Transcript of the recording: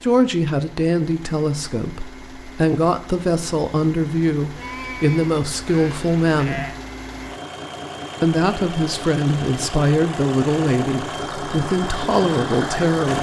Georgie had a dandy telescope and got the vessel under view in the most skillful manner, and that of his friend inspired the little lady with intolerable terror.